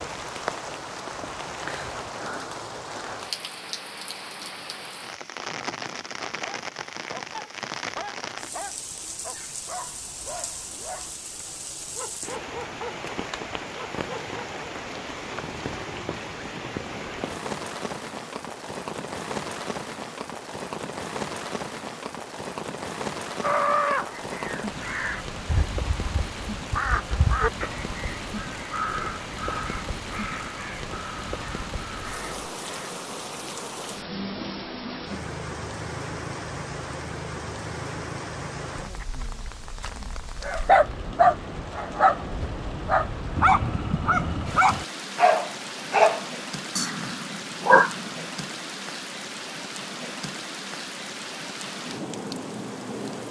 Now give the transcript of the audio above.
(no speech)